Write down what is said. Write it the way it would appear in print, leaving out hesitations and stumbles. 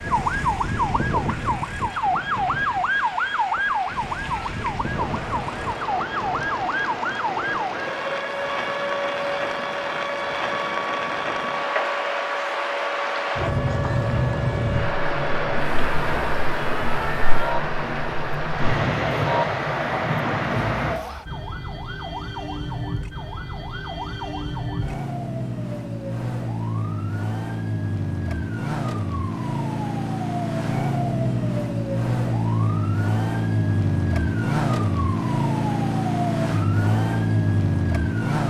(no speech)